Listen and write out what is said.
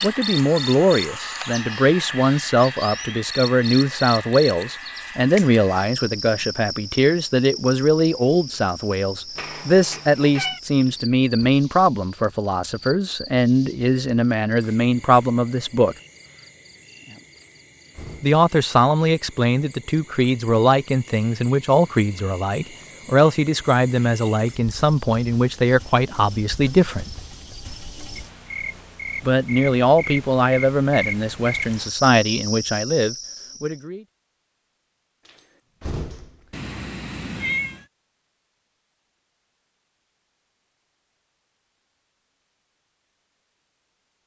What could be more glorious than to brace oneself up to discover New South Wales, and then realize with a gush of happy tears that it was really Old South Wales? This, at least, seems to me the main problem for philosophers, and is, in a manner, the main problem of this book. The author solemnly explained that the two creeds were alike in things in which all creeds are alike, or else he described them as alike in some point in which they are quite obviously different. But nearly all people I have ever met in this Western society in which I live would agree.